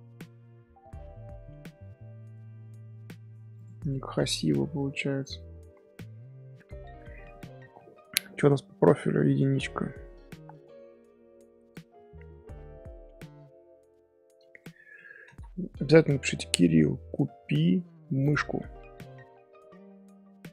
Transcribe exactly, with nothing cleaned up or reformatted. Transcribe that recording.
Некрасиво получается. Что у нас по профилю? Единичка. Обязательно напишите: Кирилл, купи мышку.